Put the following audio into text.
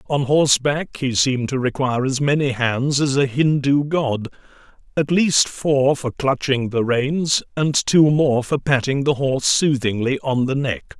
On horseback he seemed to require as many hands as a Hindu god, at least 4 for clutching the reins and 2 more for patting the horse soothingly on the neck.